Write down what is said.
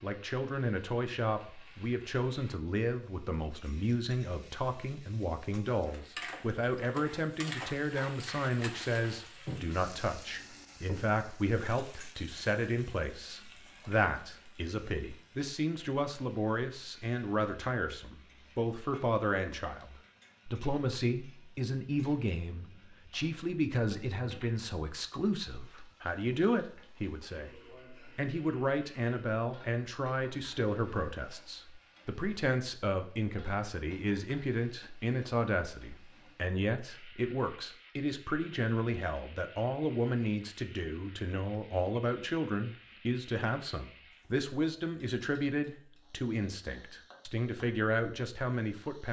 Like children in a toy shop, we have chosen to live with the most amusing of talking and walking dolls, without ever attempting to tear down the sign which says, "Do not touch." In fact, we have helped to set it in place. That is a pity. This seems to us laborious and rather tiresome, both for father and child. Diplomacy is an evil game, chiefly because it has been so exclusive. "How do you do it?" he would say. And he would write Annabelle and try to still her protests. The pretense of incapacity is impudent in its audacity, and yet it works. It is pretty generally held that all a woman needs to do to know all about children is to have some. This wisdom is attributed to instinct to figure out just how many foot-pounds